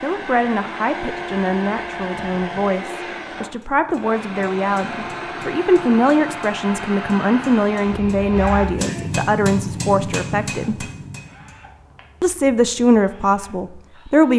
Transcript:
They were bred in a high-pitched and unnatural tone of voice, which deprived the words of their reality, for even familiar expressions can become unfamiliar and convey no ideas if the utterance is forced or affected. To save the schooner if possible, there will be